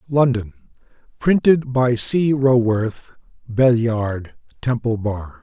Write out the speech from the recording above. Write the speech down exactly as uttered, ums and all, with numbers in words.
London. Printed by C. Roworth, Belliard, Temple Bar.